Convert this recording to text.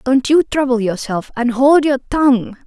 Don't you trouble yourself and hold your tongue.